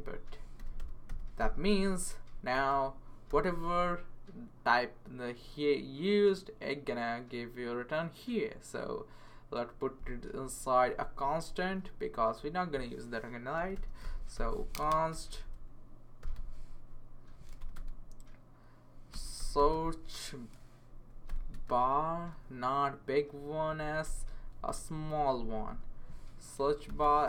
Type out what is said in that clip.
But that means now whatever type here used, it's gonna give you a return here. So let's put it inside a constant because we're not gonna use that again, right? So const search bar, not big one as a small one, search bar